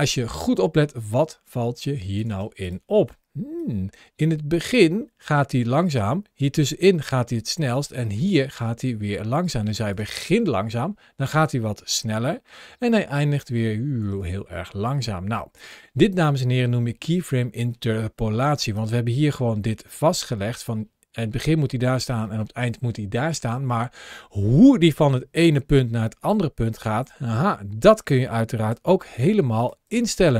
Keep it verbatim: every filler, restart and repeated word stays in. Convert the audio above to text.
als je goed oplet, wat valt je hier nou in op? Hmm, in het begin gaat hij langzaam, hier tussenin gaat hij het snelst en hier gaat hij weer langzaam. Dus hij begint langzaam, dan gaat hij wat sneller en hij eindigt weer uh, heel erg langzaam. Nou, dit dames en heren noem ik keyframe interpolatie, want we hebben hier gewoon dit vastgelegd van in het begin moet hij daar staan en op het eind moet hij daar staan. Maar hoe die van het ene punt naar het andere punt gaat, aha, dat kun je uiteraard ook helemaal instellen.